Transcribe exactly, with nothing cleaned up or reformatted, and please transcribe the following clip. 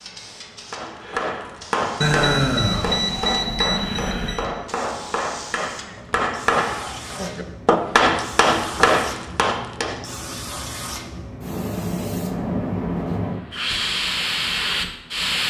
(no speech)